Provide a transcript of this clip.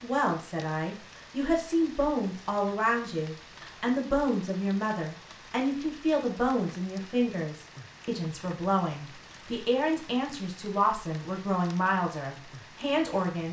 "Well," said I, "you have seen bones all around you, and the bones of your mother, and you can feel the bones in your fingers." Pigeons were blowing. The errand answers to Lawson were growing milder. "Hand organ!"